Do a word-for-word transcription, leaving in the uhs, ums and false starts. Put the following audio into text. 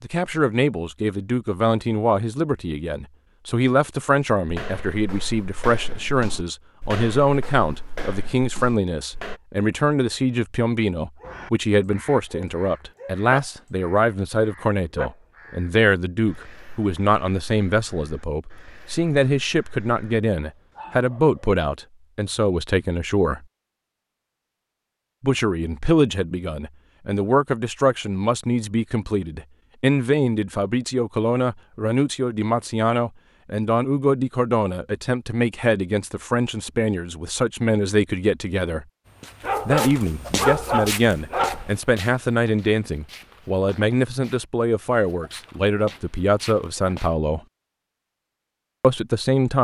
The capture of Naples gave the Duke of Valentinois his liberty again, so he left the French army after he had received fresh assurances on his own account of the king's friendliness, and returned to the siege of Piombino, which he had been forced to interrupt. At last they arrived in sight of Corneto, and there the Duke, who was not on the same vessel as the Pope, seeing that his ship could not get in, had a boat put out, and so was taken ashore. Butchery and pillage had begun, and the work of destruction must needs be completed. In vain did Fabrizio Colonna, Ranuzio di Marziano, and Don Ugo di Cordona attempt to make head against the French and Spaniards with such men as they could get together. That evening the guests met again, and spent half the night in dancing, while a magnificent display of fireworks lighted up the Piazza of San Paolo. Almost at the same time,